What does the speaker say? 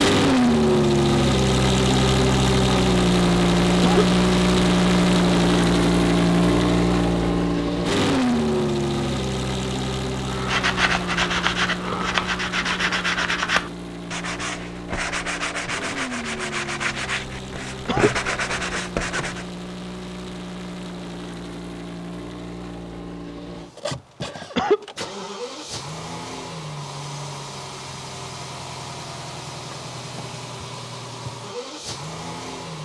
(no speech)